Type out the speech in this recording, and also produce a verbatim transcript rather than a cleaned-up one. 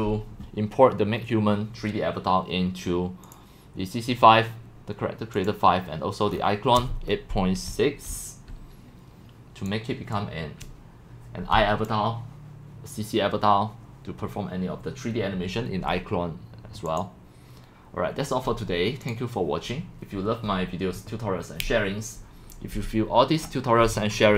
to import the Make Human three D avatar into the C C five, the Character Creator five, and also the iClone eight point six to make it become an, an eye avatar, a C C avatar, to perform any of the three D animation in iClone as well. Alright, that's all for today. Thank you for watching. If you love my videos, tutorials, and sharings, if you feel all these tutorials and sharings